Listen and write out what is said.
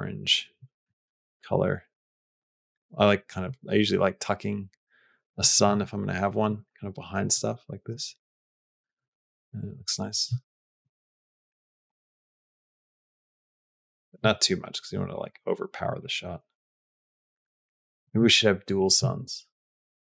orange color. I usually like tucking a sun if I'm going to have one kind of behind stuff like this. And it looks nice. But not too much because you don't want to like overpower the shot. Maybe we should have dual suns.